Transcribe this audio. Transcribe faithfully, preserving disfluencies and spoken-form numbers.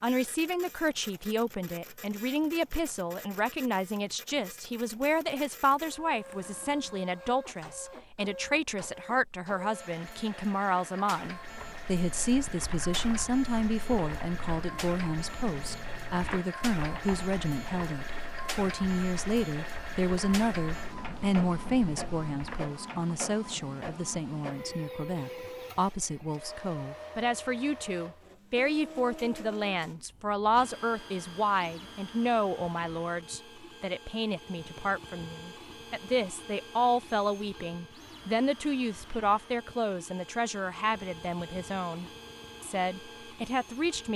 On receiving the kerchief, he opened it, and reading the epistle and recognizing its gist, he was aware that his father's wife was essentially an adulteress and a traitress at heart to her husband, King Kamar al-Zaman. They had seized this position some time before and called it Gorham's Post, after the colonel whose regiment held it. Fourteen years later, there was another and more famous Gorham's Post on the south shore of the Saint Lawrence near Quebec, opposite Wolfe's Cove. But as for you two, bear ye forth into the lands, for Allah's earth is wide, and know, O my lords, that it paineth me to part from you. At this they all fell a-weeping. Then the two youths put off their clothes, and the treasurer habited them with his own. Said, It hath reached me